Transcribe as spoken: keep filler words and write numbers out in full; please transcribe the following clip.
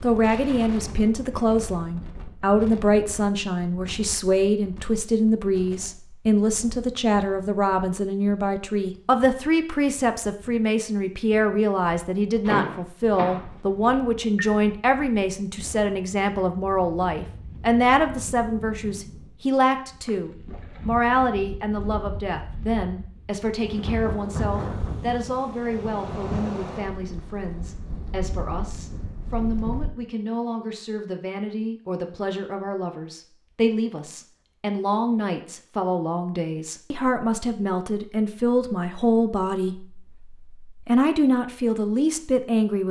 Though Raggedy Ann was pinned to the clothesline, out in the bright sunshine where she swayed and twisted in the breeze, and listened to the chatter of the robins in a nearby tree. Of the three precepts of Freemasonry, Pierre realized that he did not fulfill the one which enjoined every Mason to set an example of moral life, and that of the seven virtues he lacked two, morality and the love of death. Then, as for taking care of oneself, that is all very well for women with families and friends. As for us, from the moment we can no longer serve the vanity or the pleasure of our lovers, they leave us, and long nights follow long days. My heart must have melted and filled my whole body, and I do not feel the least bit angry with